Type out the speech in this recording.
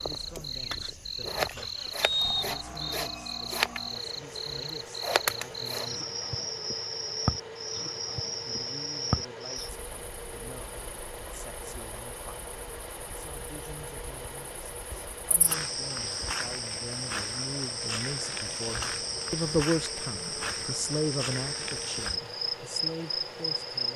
It's from this. Of the worst kind, the slave of an act of charity, the slave forced to